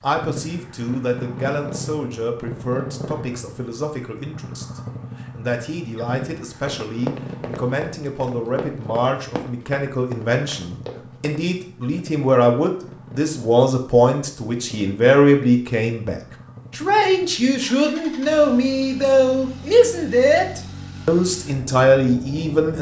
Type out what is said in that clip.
I perceived too that the gallant soldier preferred topics of philosophical interest, and that he delighted especially in commenting upon the rapid march of mechanical invention. Indeed, lead him where I would, this was a point to which he invariably came back. "Strange you shouldn't know me, though, isn't it?" Most entirely even